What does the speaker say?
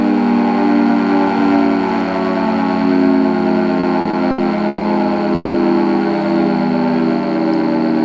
(no speech)